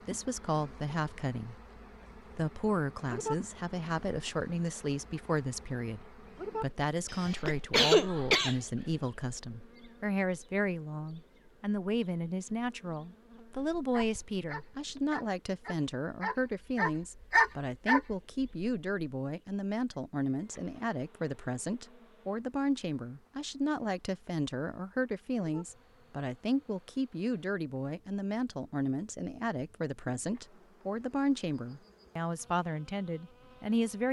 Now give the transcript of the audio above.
This was called the half-cutting. The poorer classes have a habit of shortening the sleeves before this period, but that is contrary to all rules and is an evil custom. Her hair is very long, and the wave in it is natural. The little boy is Peter. I should not like to offend her or hurt her feelings, but I think we'll keep you, dirty boy, and the mantle ornaments in the attic for the present, or the barn chamber. I should not like to offend her or hurt her feelings, but I think we'll keep you, dirty boy, and the mantle ornaments in the attic for the present, or the barn chamber. Now his father intended, and he is very